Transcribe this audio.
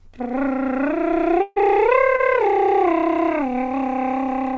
(no speech)